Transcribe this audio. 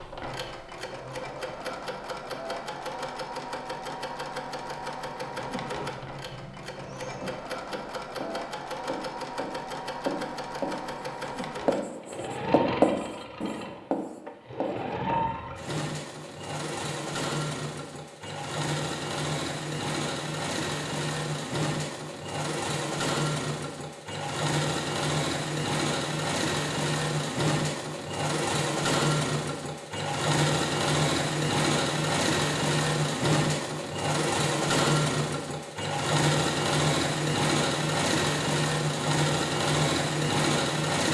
(no speech)